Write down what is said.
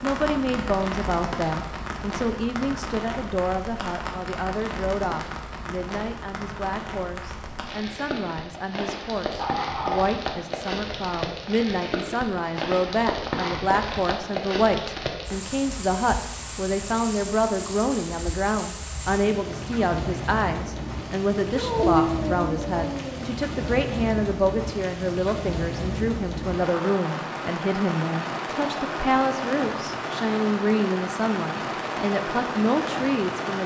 Nobody made bones about them, until evening stood at the door of the hut while the others rode off, midnight on his black horse, and sunrise on his horse white as a summer cloud. Midnight and sunrise rode back on the black horse and the white, and came to the hut, where they found their brother groaning on the ground, unable to see out of his eyes, and with a dishcloth round his head. She took the great hand of the bogatir in her little fingers and drew him to another room, and hid him there. Touch the palace roofs, shining green in the sunlight, and it plucked no trees from the